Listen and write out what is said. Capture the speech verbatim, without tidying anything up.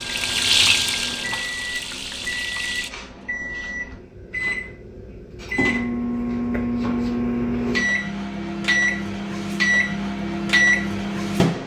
(no speech)